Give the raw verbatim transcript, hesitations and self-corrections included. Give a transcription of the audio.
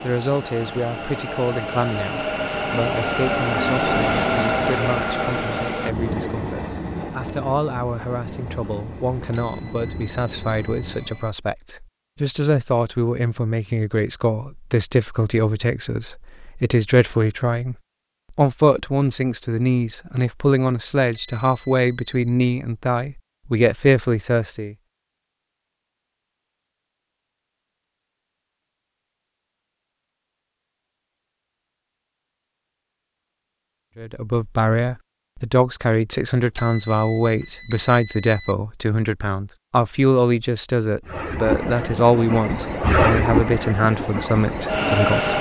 The result is we are pretty cold and clammy now, but escape from the soft room and good match compensate every discomfort. After all our harassing trouble, one cannot but be satisfied with such a prospect. Just as I thought we were in for making a great score, this difficulty overtakes us. It is dreadfully trying. On foot one sinks to the knees, and if pulling on a sledge to halfway between knee and thigh, we get fearfully thirsty. Above barrier, the dogs carried six hundred pounds of our weight, besides the depot, two hundred pounds. Our fuel only just does it, but that is all we want, and we have a bit in hand for the summit, thank God.